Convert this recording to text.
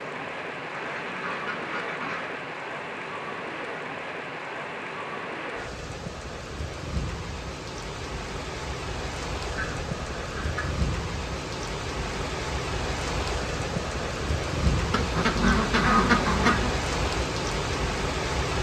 (no speech)